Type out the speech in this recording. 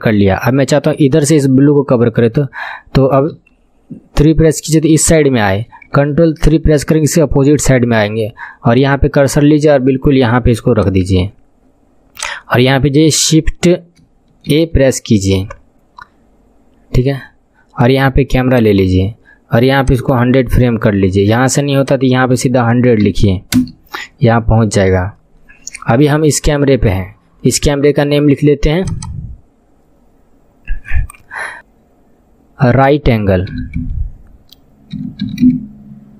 कर लिया। अब मैं चाहता हूँ इधर से इस ब्लू को कवर करे, तो अब 3 प्रेस कीजिए तो इस साइड में आए, कंट्रोल 3 प्रेस करेंगे इससे अपोजिट साइड में आएंगे, और यहाँ पे कर्सर लीजिए और बिल्कुल यहाँ पे इसको रख दीजिए, और यहाँ पे जो शिफ्ट A प्रेस कीजिए, ठीक है, और यहाँ पे कैमरा ले लीजिए और यहाँ पे इसको 100 फ्रेम कर लीजिए। यहाँ से नहीं होता तो यहाँ पे सीधा 100 लिखिए, यहाँ पहुँच जाएगा। अभी हम इस कैमरे पे हैं, इस कैमरे का नेम लिख लेते हैं राइट एंगल,